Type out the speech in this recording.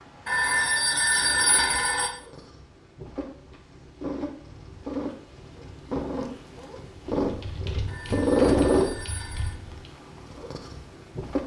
(no speech)